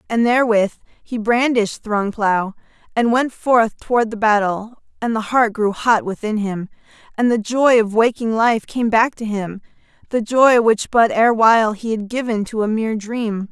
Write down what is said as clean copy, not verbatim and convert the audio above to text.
And therewith he brandished Thrungplow, and went forth toward the battle, and the heart grew hot within him, and the joy of waking life came back to him, the joy which but erewhile he had given to a mere dream.